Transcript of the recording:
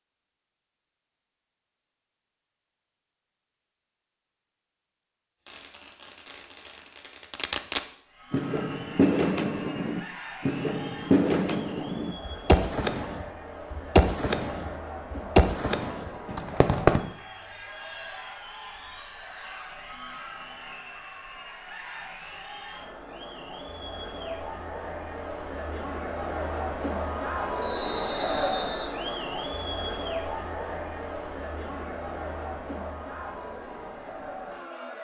(no speech)